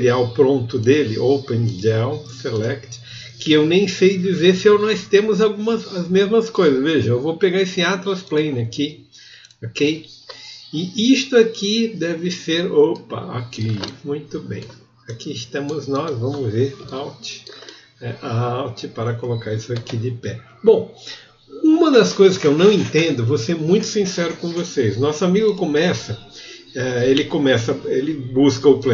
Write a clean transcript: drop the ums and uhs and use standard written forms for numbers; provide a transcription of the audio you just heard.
material pronto dele, OpenGL Select, que eu nem sei dizer se nós temos as mesmas coisas. Veja, eu vou pegar esse Atlas Plane aqui, ok? E isto aqui deve ser, opa, aqui, muito bem. Aqui estamos nós, vamos ver, Alt para colocar isso aqui de pé. Bom, uma das coisas que eu não entendo, vou ser muito sincero com vocês, nosso amigo começa, ele busca o